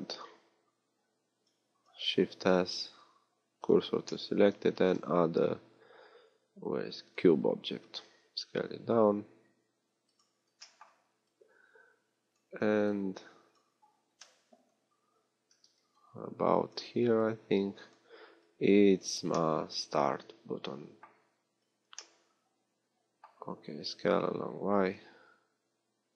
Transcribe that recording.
Shift S, cursor to select it, and add with cube object. Scale it down and about here I think it's my start button. Okay, scale along Y.